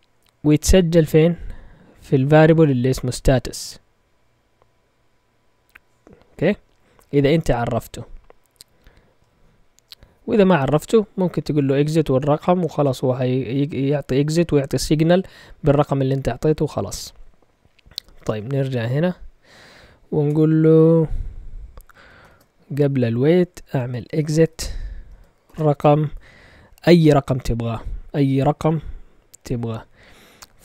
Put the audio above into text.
ويتسجل فين؟ في الفاريبل اللي اسمه status. اوكي، اذا انت عرفته، واذا ما عرفته ممكن تقول له exit والرقم وخلاص، هو هيعطي exit ويعطي signal بالرقم اللي انت اعطيته وخلاص. طيب نرجع هنا ونقول له قبل الويت اعمل exit رقم، اي رقم تبغاه، اي رقم تبغاه.